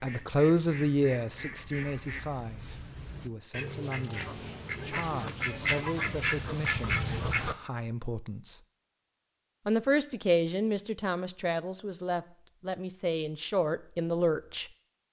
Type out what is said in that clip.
At the close of the year 1685, he was sent to London, charged with several special commissions of high importance. On the first occasion, Mr. Thomas Traddles was left, let me say in short, in the lurch.